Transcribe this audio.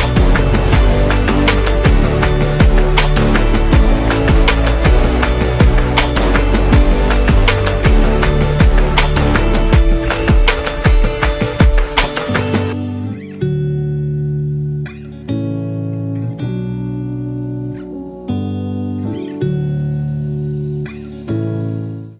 (no speech)